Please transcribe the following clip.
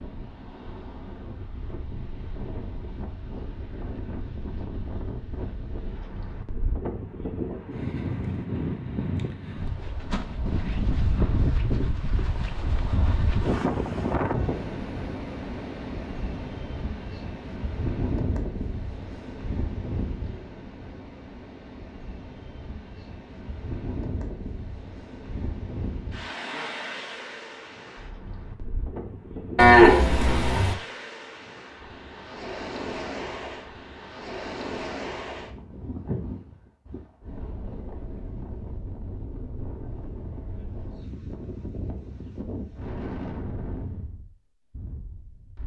(no speech)